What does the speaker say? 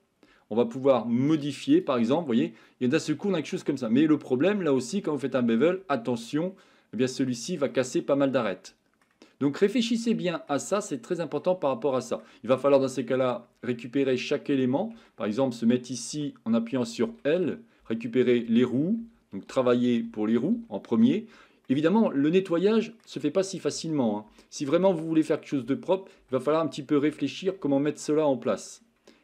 On va pouvoir modifier, par exemple, vous voyez, il y a d'un seul coup, on a quelque chose comme ça. Mais le problème, là aussi, quand vous faites un bevel, attention, eh bien celui-ci va casser pas mal d'arêtes. Donc réfléchissez bien à ça, c'est très important par rapport à ça. Il va falloir dans ces cas-là récupérer chaque élément. Par exemple, se mettre ici en appuyant sur L, récupérer les roues, donc travailler pour les roues en premier. Évidemment, le nettoyage ne se fait pas si facilement, hein. Si vraiment vous voulez faire quelque chose de propre, il va falloir un petit peu réfléchir comment mettre cela en place.